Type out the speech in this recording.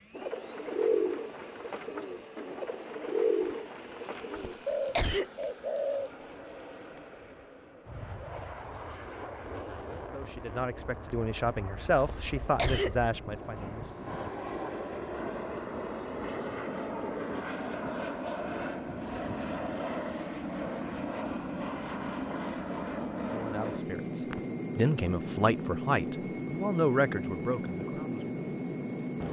Though she did not expect to do any shopping herself, she thought Mrs. Ashe might find them useful. Low and out of spirits. Then came a flight for height, and while no records were broken, the ground was